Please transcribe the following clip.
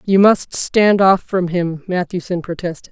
You must stand off from him, Mathewson protested.